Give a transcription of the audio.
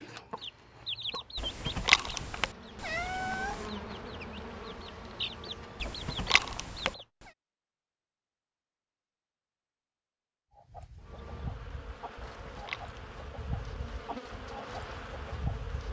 (no speech)